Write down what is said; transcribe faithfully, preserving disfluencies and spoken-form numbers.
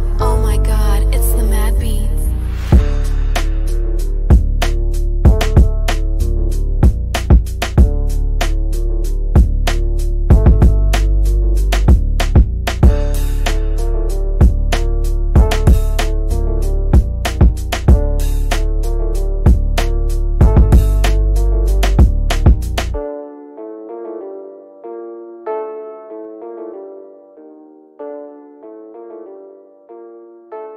Oh my god, it's the Mad Beats.